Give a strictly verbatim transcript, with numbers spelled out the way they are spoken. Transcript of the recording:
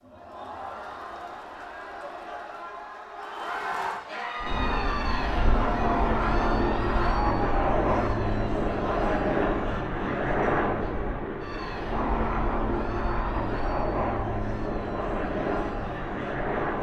(no speech)